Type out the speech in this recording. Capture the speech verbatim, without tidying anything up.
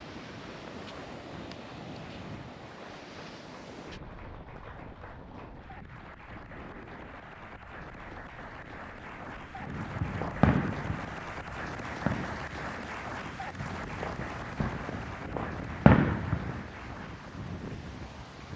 (no speech)